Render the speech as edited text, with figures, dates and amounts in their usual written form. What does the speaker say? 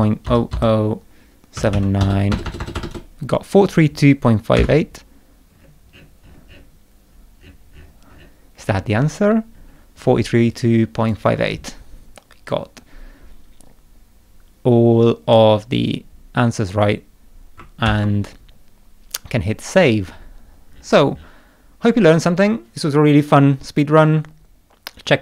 0.0079. We've got 432.58. Is that the answer? 432.58. We got all of the answers right and can hit save. So, hope you learned something. This was a really fun speed run.